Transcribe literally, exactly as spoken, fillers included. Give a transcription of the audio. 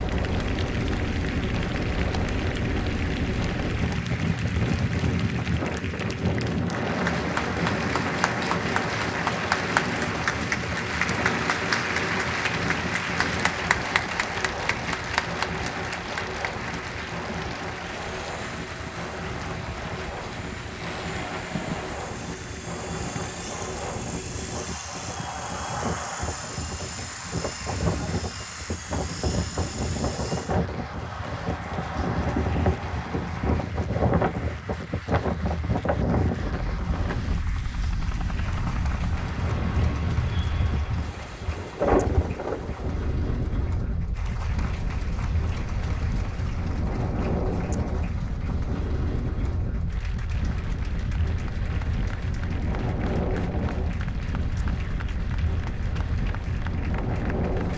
(no speech)